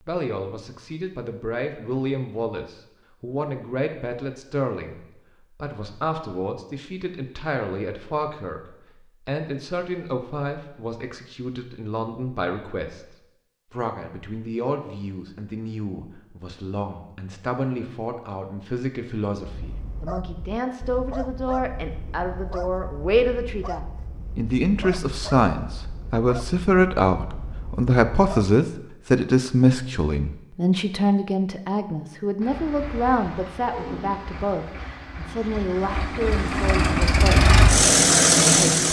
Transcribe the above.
Balliol was succeeded by the brave William Wallace, who won a great battle at Stirling, but was afterwards defeated entirely at Falkirk, and in 1305 was executed in London by request. Struggle between the old views and the new was long and stubbornly fought out in physical philosophy. The monkey danced over to the door and out of the door, way to the treetop. In the interest of science, I vociferate out on the hypothesis that it is masculine. Then she turned again to Agnes, who had never looked round but sat with her back to both, and suddenly laughter and voice were